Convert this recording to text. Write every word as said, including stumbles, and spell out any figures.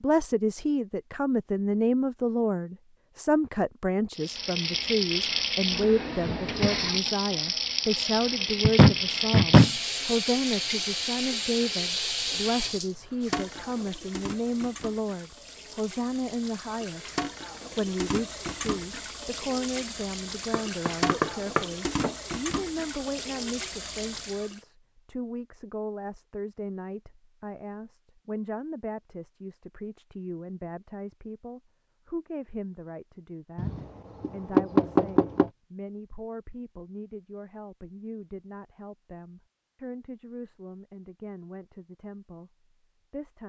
Blessed is he that cometh in the name of the Lord." Some cut branches from the trees and waved them before the Messiah. They shouted the words of the psalm, "Hosanna to the Son of David. Blessed is he that cometh in the name of the Lord. Hosanna in the highest." When we reached the tree, the coroner examined the ground around it carefully. "Do you remember waiting on Mister Frank Woods two weeks ago last Thursday night?" I asked. "When John the Baptist used to preach to you and baptize people, who gave him the right to do that?" And I will say, many poor people needed your help, and you did not help them. Turned to Jerusalem and again went to the temple. This time